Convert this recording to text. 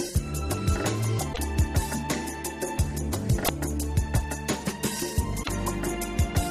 (no speech)